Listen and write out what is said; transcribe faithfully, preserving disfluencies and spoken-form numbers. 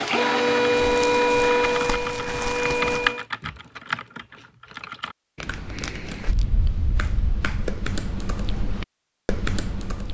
(no speech)